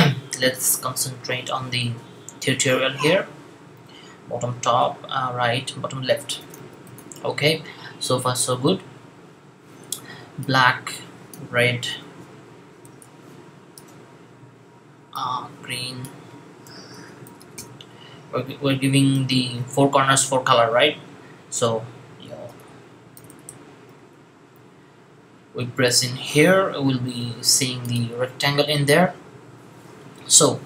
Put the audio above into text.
let's concentrate on the tutorial here. Bottom top, right, bottom left. Okay, so far so good. Black, red, green. We're giving the 4 corners for color, right? So we press in here, we'll be seeing the rectangle in there. So